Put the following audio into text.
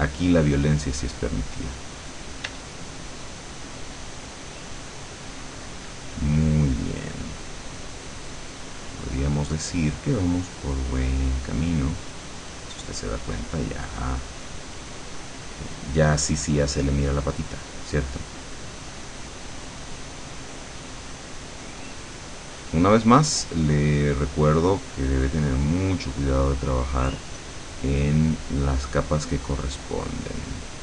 Aquí la violencia sí es permitida. Muy bien. Podríamos decir que vamos por buen camino. Si usted se da cuenta, ya sí ya se le mira la patita, ¿cierto? Una vez más, le recuerdo que debe tener mucho cuidado de trabajar en las capas que corresponden.